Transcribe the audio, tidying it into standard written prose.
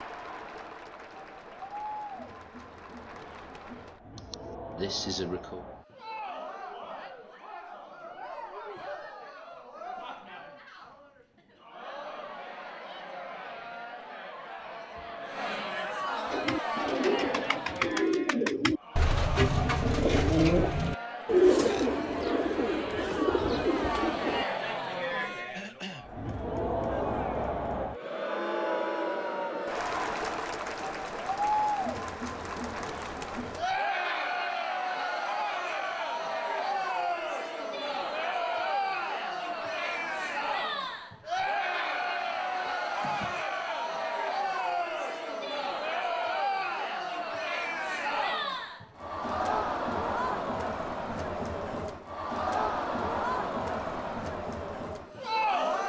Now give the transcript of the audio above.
This is a record.